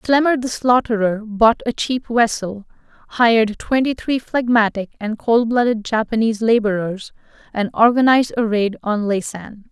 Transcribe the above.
Flemmer the Slaughterer bought a cheap vessel, hired 23 phlegmatic and cold-blooded Japanese laborers, and organized a raid on Laysan.